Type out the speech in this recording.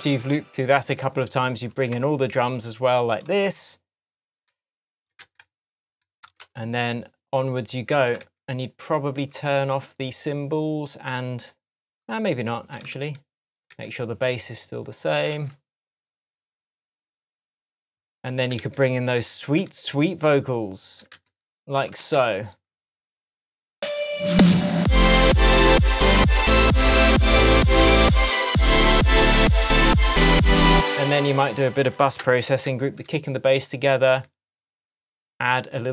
you've looped through that a couple of times, you bring in all the drums as well, like this. And then onwards you go. And you'd probably turn off the cymbals and maybe not actually. Make sure the bass is still the same. And then you could bring in those sweet, sweet vocals, like so. And then you might do a bit of bus processing, group the kick and the bass together, add a little